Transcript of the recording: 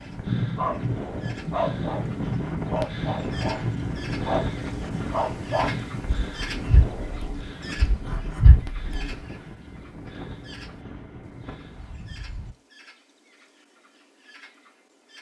(no speech)